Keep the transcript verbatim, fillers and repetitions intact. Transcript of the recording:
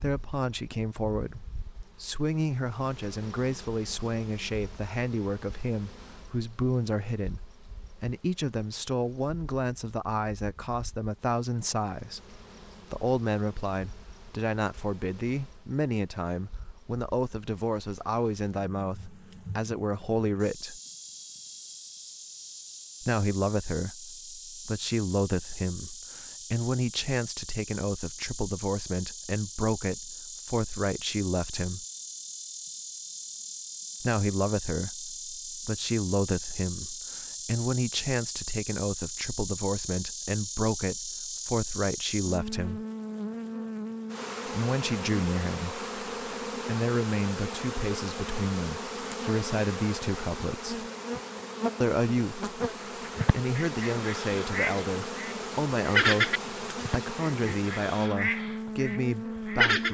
Thereupon she came forward, swinging her haunches and gracefully swaying a shape the handiwork of him whose boons are hidden, and each of them stole one glance of the eyes that cost them a thousand sighs. The old man replied, "Did I not forbid thee, many a time, when the oath of divorce was always in thy mouth, as it were holy writ? Now he loveth her, but she loatheth him, and when he chanced to take an oath of triple divorcement, and broke it, forthright she left him. Now he loveth her, but she loatheth him, and when he chanced to take an oath of triple divorcement, and broke it, forthright she left him. And when she drew near him, and there remained but two paces between them, he recited these two couplets: Mother of youth. And he heard the younger say to the elder, O my uncle, I conjure thee by Allah, give me back